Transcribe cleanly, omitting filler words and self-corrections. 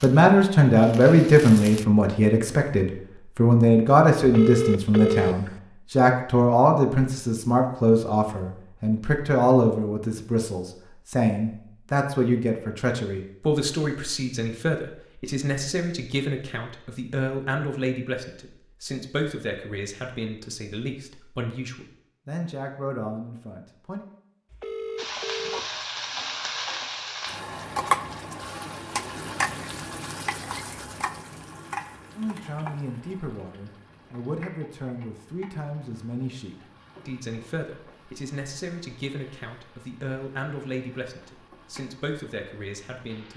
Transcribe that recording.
But matters turned out very differently from what he had expected, for when they had got a certain distance from the town, Jack tore all the princess's smart clothes off her, and pricked her all over with his bristles, saying, "That's what you get for treachery." Before the story proceeds any further, it is necessary to give an account of the Earl and of Lady Blessington, since both of their careers had been, to say the least, unusual. Then Jack rode on in front, pointing. Drowned me in deeper water, I would have returned with 3 times as many sheep. Proceeds any further, it is necessary to give an account of the Earl and of Lady Blessington, since both of their careers had been